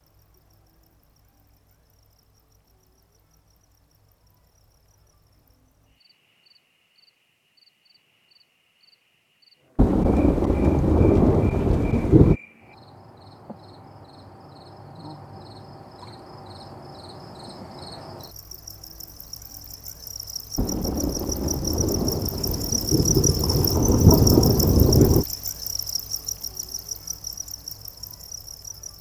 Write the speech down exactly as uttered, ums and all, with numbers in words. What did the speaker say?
(no speech)